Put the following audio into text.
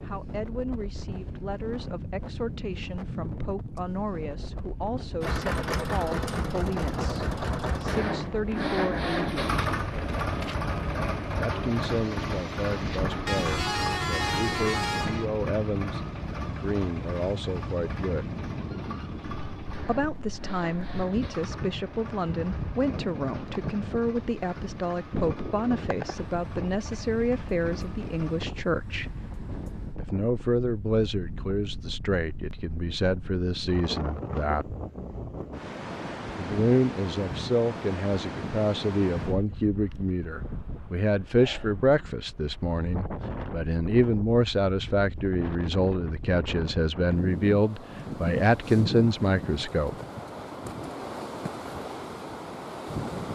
how Edwin received letters of exhortation from Pope Honorius, who also sent a call to holiness. 634 AD. Atkinson is by far the best player, but Rupert, Theo Evans, Green are also quite good. About this time, Mellitus, Bishop of London, went to Rome to confer with the Apostolic Pope Boniface about the necessary affairs of the English Church. If no further blizzard clears the strait, it can be said for this season that the balloon is of silk and has a capacity of 1 cubic meter. We had fish for breakfast this morning, but an even more satisfactory result of the catches has been revealed by Atkinson's microscope.